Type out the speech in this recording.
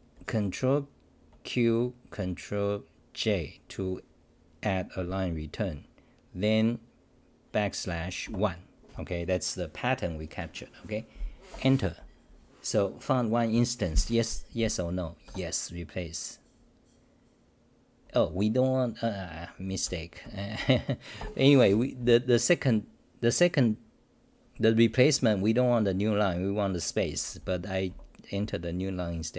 Ctrl Q, Ctrl J to add a line return, then \1. Okay, that's the pattern we captured. Okay, enter. So found one instance. Yes or no? Yes, replace. Oh, we don't want mistake. Anyway, the replacement, we don't want the new line, we want the space, but I enter the new line instead.